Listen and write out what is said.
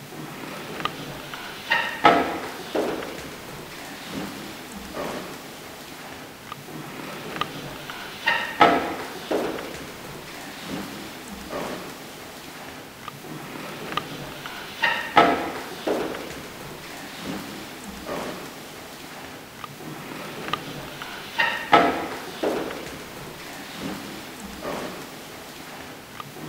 (no speech)